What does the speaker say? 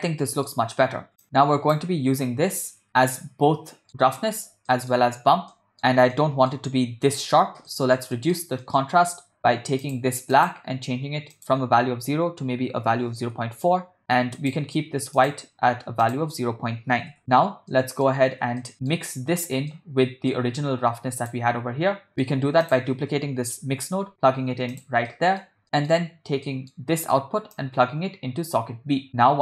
I think this looks much better. Now we're going to be using this as both roughness as well as bump, and I don't want it to be this sharp. So let's reduce the contrast by taking this black and changing it from a value of 0 to maybe a value of 0.4. And we can keep this white at a value of 0.9. Now let's go ahead and mix this in with the original roughness that we had over here. We can do that by duplicating this mix node, plugging it in right there, and then taking this output and plugging it into socket B. Now